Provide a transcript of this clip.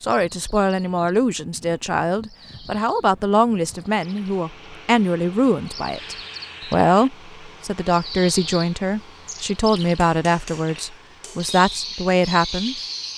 Sorry to spoil any more illusions, dear child, but how about the long list of men who are annually ruined by it? Well, said the doctor as he joined her. She told me about it afterwards. Was that the way it happened?